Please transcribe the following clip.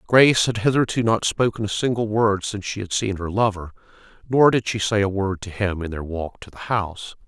Grace had hitherto not spoken a single word since she had seen her lover, nor did she say a word to him in their walk to the house.